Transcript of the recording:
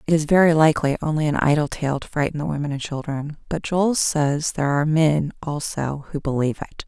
It is very likely only an idle tale to frighten the women and children, but Joel says there are men also who believe it.